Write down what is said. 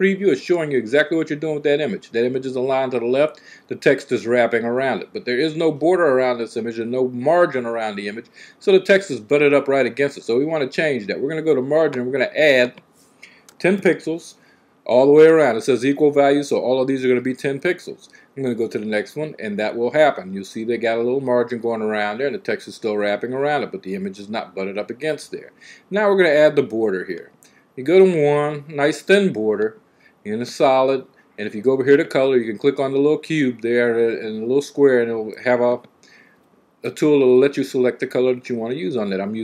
preview is showing you exactly what you're doing with that image. That image is aligned to the left. The text is wrapping around it. But there is no border around this image and no margin around the image. So the text is butted up right against it. So we want to change that. We're going to go to margin. We're going to add 10 pixels all the way around. It says equal value, so all of these are going to be 10 pixels. I'm going to go to the next one, and that will happen. You'll see they got a little margin going around there, and the text is still wrapping around it, but the image is not butted up against there. Now we're going to add the border here. You go to one, nice thin border in a solid, and if you go over here to color, you can click on the little cube there and the little square, and it'll have a tool that will let you select the color that you want to use on that. I'm using